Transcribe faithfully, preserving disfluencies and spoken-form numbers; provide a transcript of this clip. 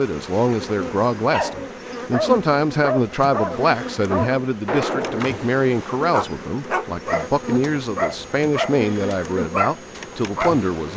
as long as their grog lasted, and sometimes having the tribe of blacks that inhabited the district to make merry and carouse with them, like the buccaneers of the Spanish Main that I have read about, till the plunder was